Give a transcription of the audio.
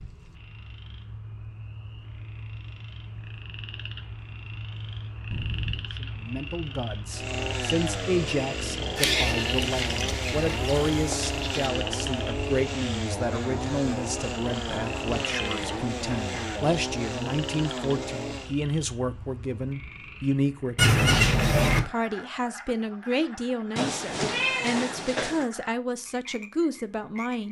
Mental gods, since Ajax defied the light. What a glorious galaxy of great names that original list of Redpath lecturers contained. Last year, 1914, he and his work were given unique recognition. The party has been a great deal nicer, and it's because I was such a goose about mine.